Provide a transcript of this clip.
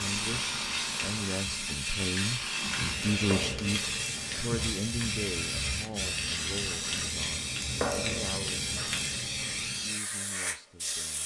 anguish, unrest, and pain, and feverish heat, toward the ending day of calm and roll comes on, 2 hours, easing rest of day.